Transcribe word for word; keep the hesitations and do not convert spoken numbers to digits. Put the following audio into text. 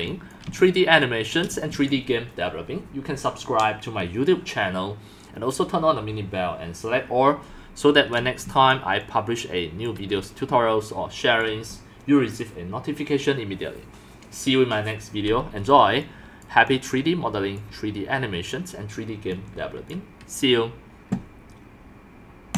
three D animations and three D game developing, you can subscribe to my YouTube channel and also turn on the mini bell and select all, so that when next time I publish a new videos, tutorials or sharings, you receive a notification immediately. See you in my next video. Enjoy! Happy three D modeling, three D animations and three D game developing. See you!